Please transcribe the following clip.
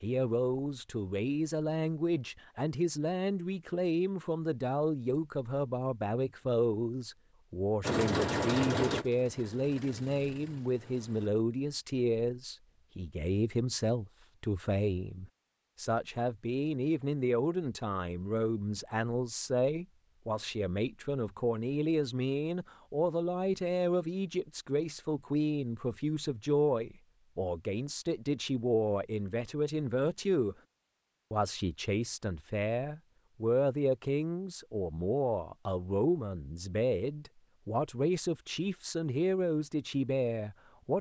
He arose to raise a language, and his land reclaim from the dull yoke of her barbaric foes. Watering the tree which bears his lady's name with his melodious tears, he gave himself to fame. Such have been, even in the olden time, Rome's annals say, whilst she a matron of Cornelia's mien, or the light air of Egypt's graceful queen, profuse of joy, or gainst it did she war, inveterate in virtue. Was she chaste and fair, worthy a king's, or more a Roman's bed? What race of chiefs and heroes did she bear? What